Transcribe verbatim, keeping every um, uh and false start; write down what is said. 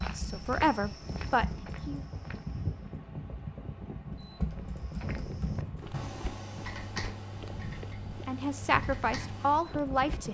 So forever. But he and has sacrificed all her life to